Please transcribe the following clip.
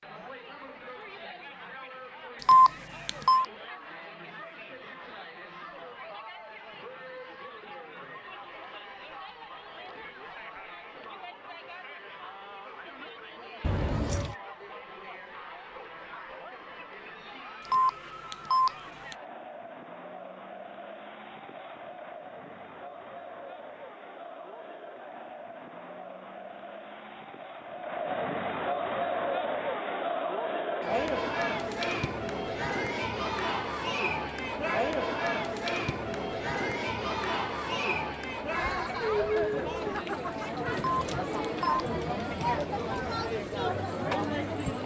(no speech)